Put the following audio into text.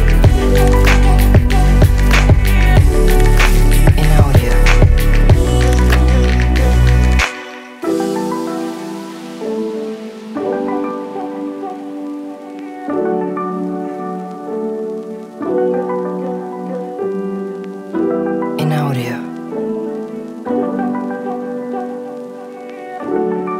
(no speech)